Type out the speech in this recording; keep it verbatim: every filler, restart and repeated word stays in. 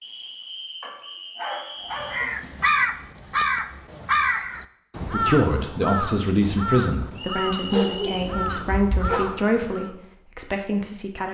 Cured, the officers released from prison. The branch's neighbours Kay and sprang to her feet joyfully, expecting to see Cata